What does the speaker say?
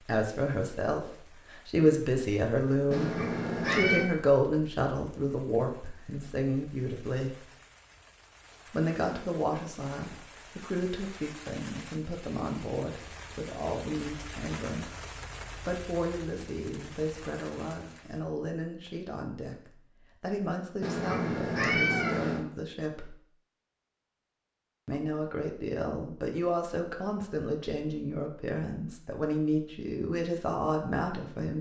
As for herself, she was busy at her loom, shooting her golden shuttle through the warp and singing beautifully. When they got to the waterside, the crew took these things and put them on board, with all the meat and drink. But for Ulysses they spread a rug and a linen sheet on deck, that he might sleep soundly in the stern of the ship. "He may know a great deal, but you are so constantly changing your appearance that when he meets you it is a hard matter for him